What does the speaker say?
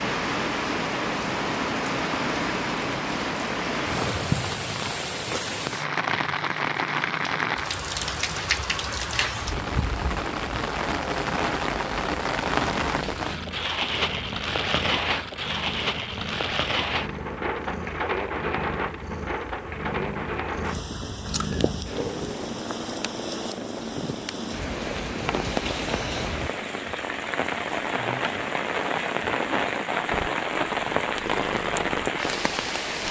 (no speech)